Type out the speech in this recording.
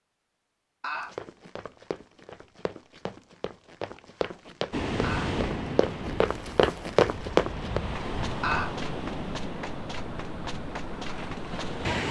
(no speech)